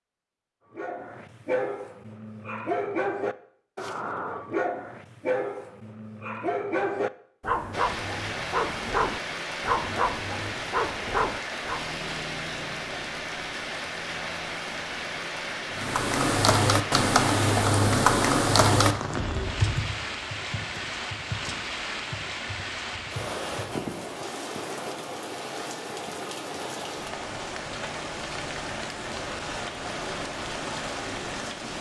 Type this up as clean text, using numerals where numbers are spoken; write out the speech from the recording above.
(no speech)